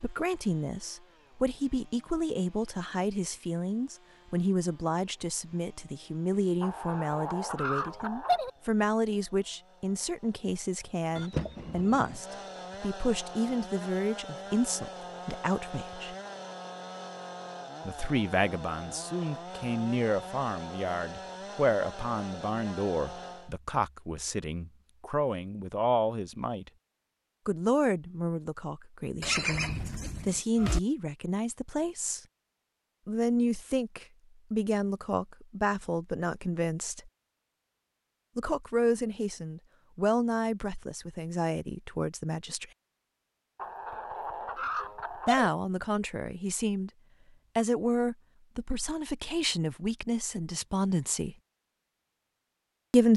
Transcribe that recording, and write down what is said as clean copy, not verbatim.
But granting this, would he be equally able to hide his feelings when he was obliged to submit to the humiliating formalities that awaited him? Formalities which, in certain cases, can, and must, be pushed even to the verge of insult and outrage. The three vagabonds soon came near a farmyard, where, upon the barn door, the cock was sitting, crowing with all his might. "Good Lord," murmured Lecoq, greatly chagrined. "Does he indeed recognize the place?" "Then you think—" began Lecoq, baffled but not convinced. Lecoq rose and hastened, well-nigh breathless with anxiety, towards the magistrate. Now, on the contrary, he seemed, as it were, the personification of weakness and despondency. Given